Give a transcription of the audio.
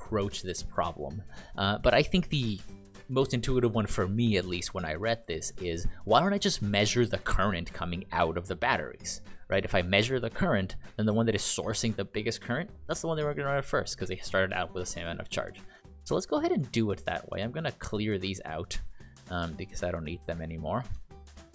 approach this problem. But I think the most intuitive one for me, at least when I read this, is why don't I just measure the current coming out of the batteries, right? If I measure the current, then the one that is sourcing the biggest current, that's the one that we're going to run first because they started out with the same amount of charge. So let's go ahead and do it that way. I'm going to clear these out because I don't need them anymore.